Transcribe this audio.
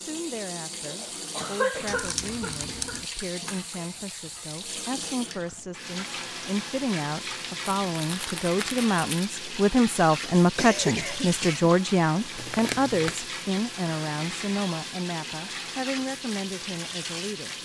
Soon thereafter, old trapper Greenwood appeared in San Francisco asking for assistance in fitting out a following to go to the mountains with himself and McCutcheon, Mr. George Yount, and others in and around Sonoma and Napa, having recommended him as a leader.